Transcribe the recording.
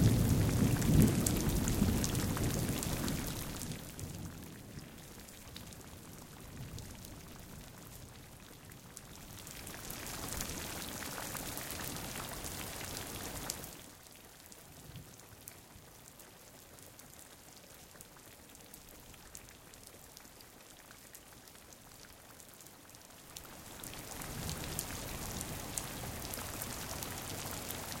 (no speech)